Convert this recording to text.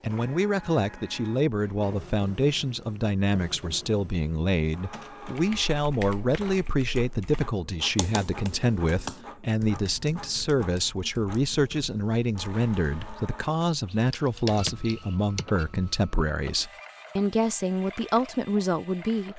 And when we recollect that she labored while the foundations of dynamics were still being laid, we shall more readily appreciate the difficulties she had to contend with and the distinct service which her researches and writings rendered to the cause of natural philosophy among her contemporaries. In guessing what the ultimate result would be,